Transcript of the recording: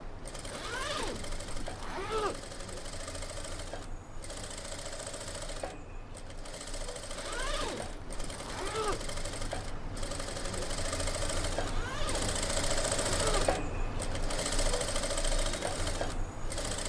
(no speech)